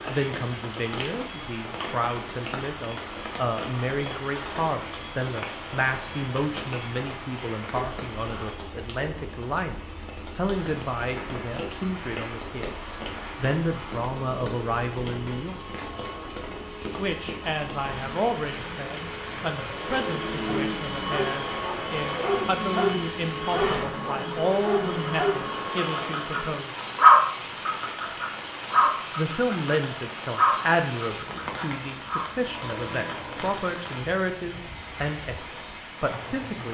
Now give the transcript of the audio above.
Then comes the vineyard, the proud sentiment of merry great harvest, then the mass emotion of many people embarking on an Atlantic liner, telling goodbye to their kindred on the Kids, then the drama of arrival in New York. Which, as I have already said, under the present situation of affairs, is utterly impossible by all the methods hitherto proposed. The film lends itself admirably to the succession of events proper to narrative and ethics, but physically